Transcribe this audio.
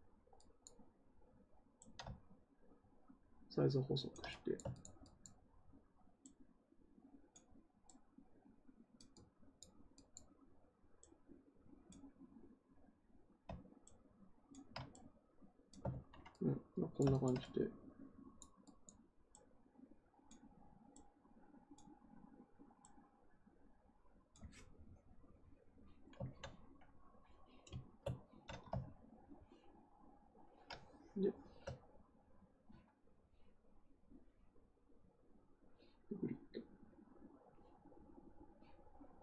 サイズ細くして、こんな感じで。で、グリッド。